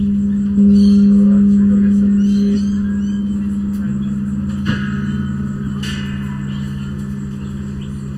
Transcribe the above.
(no speech)